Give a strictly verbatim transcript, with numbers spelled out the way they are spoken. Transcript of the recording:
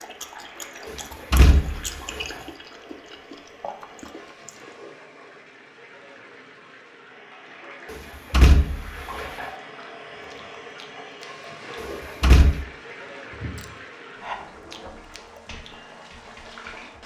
(no speech)